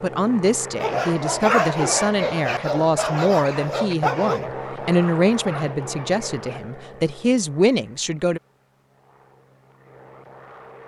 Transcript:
But on this day, he had discovered that his son and heir had lost more than he had won, and an arrangement had been suggested to him that his winnings should go to